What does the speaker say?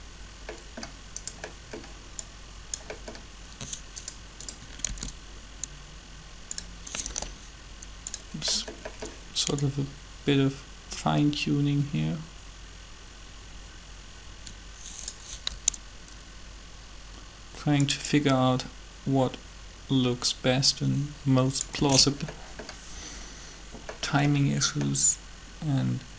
Sort of a bit of fine-tuning here. Trying to figure out what looks best and most plausible. Timing issues and